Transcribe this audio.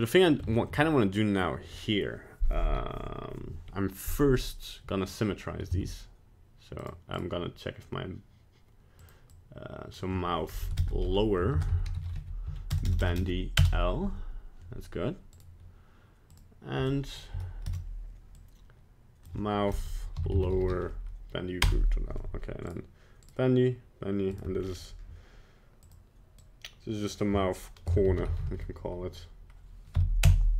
The thing I kind of want to do now here, I'm first gonna symmetrize these. So I'm gonna check if my so mouth lower, bendy L, that's good, and mouth lower, bendy brutal L. Okay, and then bendy, and this is just a mouth corner, we can call it.